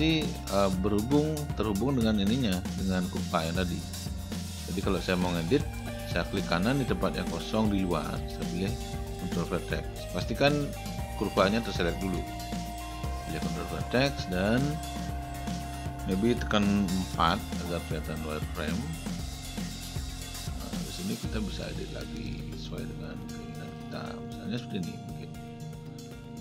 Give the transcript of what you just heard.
Ini terhubung dengan ininya, dengan compile tadi. Jadi kalau saya mau ngedit, saya klik kanan di tempat yang kosong di luar, saya pilih Control Vertex. Pastikan kurvanya terselect dulu. Pilih Control Vertex dan maybe tekan 4 agar kelihatan wireframe. Nah, di sini kita bisa edit lagi sesuai dengan keinginan kita. Misalnya seperti ini.